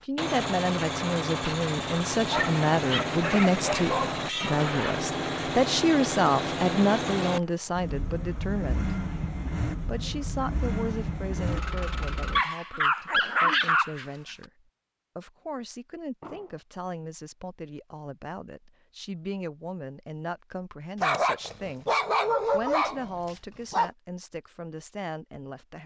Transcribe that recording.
Opinion that Madame Ratignolle's opinion in such a matter would be next to valueless, that she herself had not alone decided but determined. But she sought the words of praise and encouragement that would help her to get into a venture. Of course, he couldn't think of telling Mrs. Pontellier all about it, she being a woman and not comprehending such things. Went into the hall, took his hat and stick from the stand, and left the house.